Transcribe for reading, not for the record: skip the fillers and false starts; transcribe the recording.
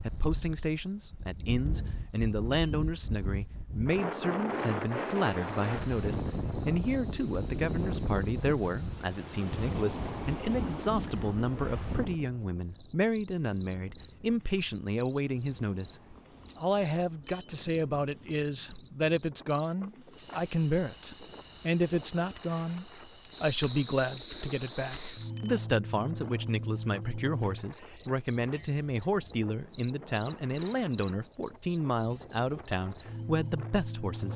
at posting stations, at inns, and in the landowner's snuggery, maidservants had been flattered by his notice, and here too at the governor's party there were, as it seemed to Nicholas, an inexhaustible number of pretty young women, married and unmarried, impatiently awaiting his notice. All I have got to say about it is that if it's gone, I can bear it, and if it's not gone, I shall be glad to get it back. The stud farms at which Nicholas might procure horses recommended to him a horse dealer in the town and a landowner 14 miles out of town who had the best horses